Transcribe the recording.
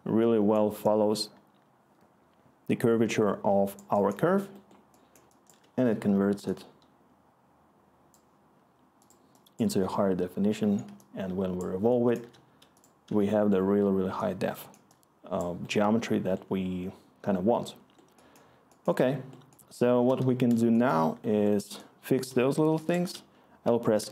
really well follows the curvature of our curve, and it converts it into a higher definition. And when we revolve it, we have the really high def geometry that we kind of want. Okay, so what we can do now is fix those little things. I'll press